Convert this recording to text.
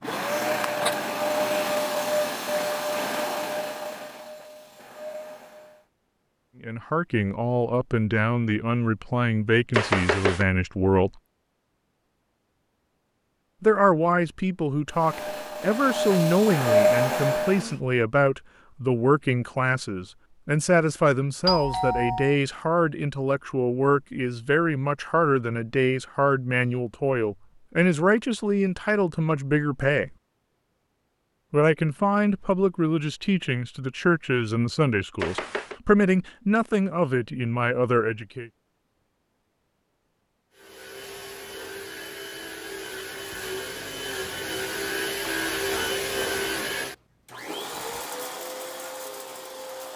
And harking all up and down the unreplying vacancies of a vanished world. There are wise people who talk ever so knowingly and complacently about the working classes, and satisfy themselves that a day's hard intellectual work is very much harder than a day's hard manual toil, and is righteously entitled to much bigger pay. But I confined public religious teachings to the churches and the Sunday schools, permitting nothing of it in my other education.